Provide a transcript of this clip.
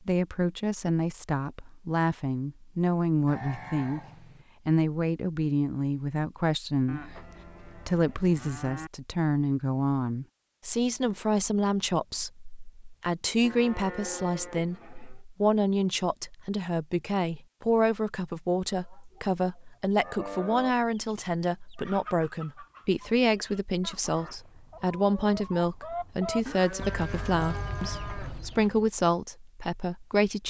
They approach us and they stop, laughing, knowing what we think, and they wait obediently without question till it pleases us to turn and go on. Season and fry some lamb chops. Add 2 green peppers sliced thin, 1 onion chopped and a herb bouquet. Pour over a cup of water, cover, and let cook for 1 hour until tender but not broken. Beat 3 eggs with a pinch of salt. Add 1 pint of milk and 2/3 of a cup of flour. Sprinkle with salt, pepper, grated